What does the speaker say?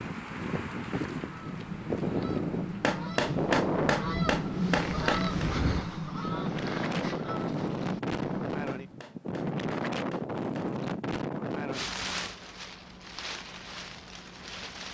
Alrighty. Alrighty.